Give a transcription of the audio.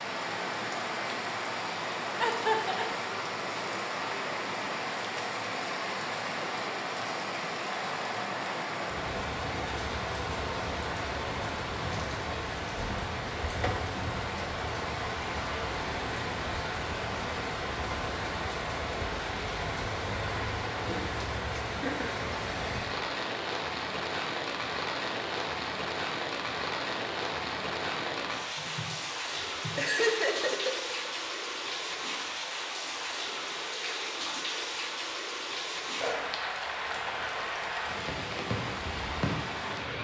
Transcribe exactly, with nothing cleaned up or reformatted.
(no speech)